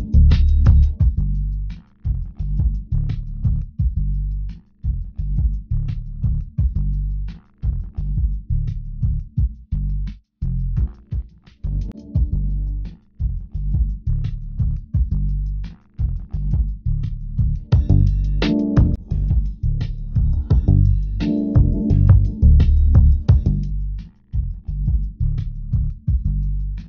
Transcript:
(no speech)